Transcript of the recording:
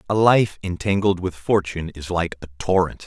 A life entangled with fortune is like a torrent.